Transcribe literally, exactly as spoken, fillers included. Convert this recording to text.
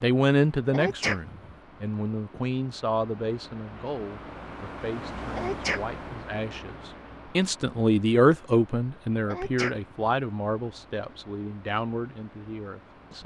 They went into the next room, and when the queen saw the basin of gold, her face turned white as ashes. Instantly, the earth opened, and there appeared a flight of marble steps leading downward into the earth.